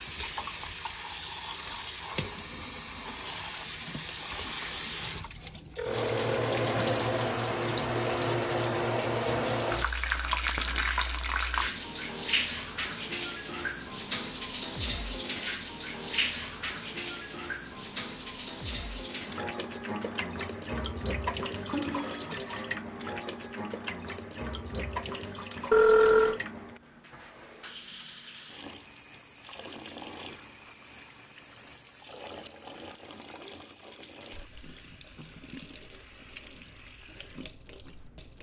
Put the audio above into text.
(no speech)